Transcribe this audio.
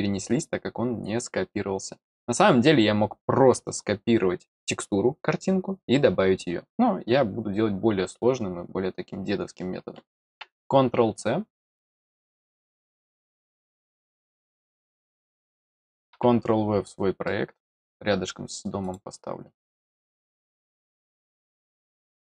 перенеслись, так как он не скопировался. На самом деле я мог просто скопировать текстуру, картинку и добавить ее. Но я буду делать более сложным и более таким дедовским методом. Ctrl-C. Ctrl-V в свой проект. Рядышком с домом поставлю.